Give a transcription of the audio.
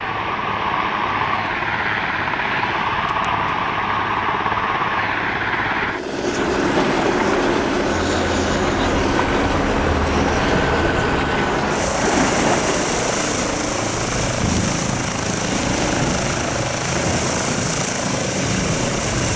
(no speech)